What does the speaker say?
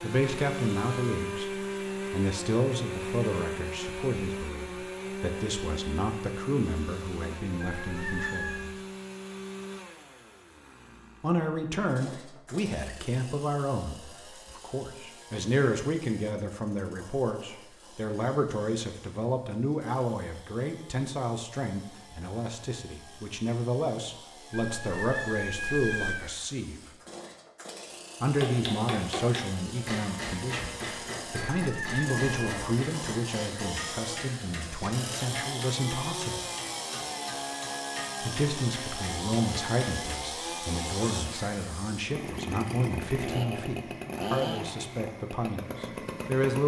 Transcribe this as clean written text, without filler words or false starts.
The base captain now believes, and the stills of the photo records support his belief, that this was not the crew member who had been left in the control room. On our return, we had a camp of our own, of course. As near as we can gather from their reports, their laboratories have developed a new alloy of great tensile strength and elasticity, which nevertheless lets the rep rays through like a sieve. Under these modern social and economic conditions, the kind of individual freedom to which I have been accustomed in the 20th century was impossible. The distance between Roman's hiding place and the door on the side of the Han ship was not more than 15 feet. Hardly suspect the pines. There is little